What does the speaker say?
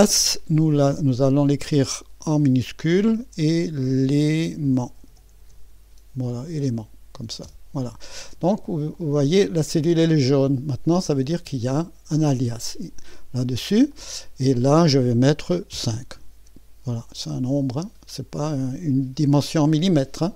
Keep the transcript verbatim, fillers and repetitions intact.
Nous, la, nous allons l'écrire en minuscule, élément. Voilà, élément, comme ça. Voilà. Donc, vous, vous voyez, la cellule, elle est jaune. Maintenant, ça veut dire qu'il y a un alias là-dessus. Et là, je vais mettre cinq. Voilà, c'est un nombre, hein. C'est pas une dimension en millimètres. Hein.